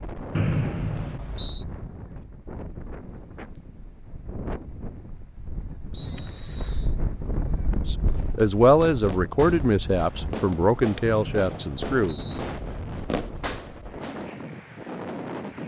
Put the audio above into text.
As well as of recorded mishaps from broken tail shafts and screws.